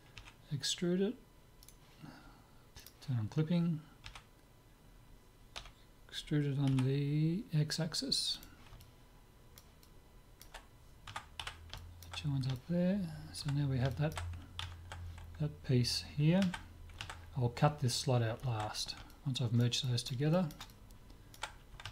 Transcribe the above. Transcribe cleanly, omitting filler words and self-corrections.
extrude it, turn on clipping, extrude it on the x-axis. It joins up there. So now we have that piece here. I'll cut this slot out last. Once I've merged those together,